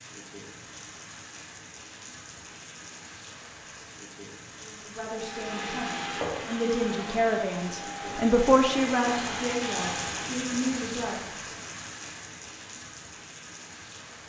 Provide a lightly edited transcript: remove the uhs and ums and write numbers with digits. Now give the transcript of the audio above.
weather-stained tent and the dingy caravans, and before she arrived at the graveyard, she was near the dark.